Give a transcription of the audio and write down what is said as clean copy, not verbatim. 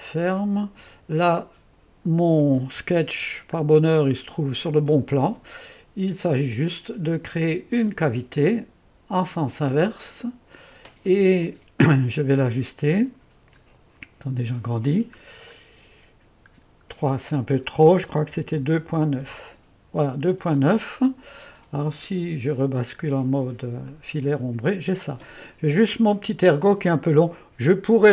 Ferme. Là, mon sketch, par bonheur, il se trouve sur le bon plan. Il s'agit juste de créer une cavité en sens inverse et je vais l'ajuster. Attendez, j'agrandis. 3, c'est un peu trop, je crois que c'était 2.9. Voilà, 2.9. Alors si je rebascule en mode filaire ombré, j'ai ça. J'ai juste mon petit ergot qui est un peu long. Je pourrais